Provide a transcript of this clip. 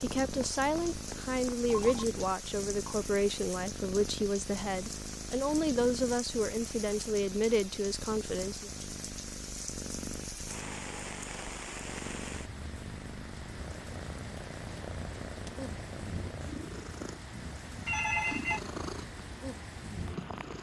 He kept a silent, kindly, rigid watch over the corporation life of which he was the head, and only those of us who were incidentally admitted to his confidence.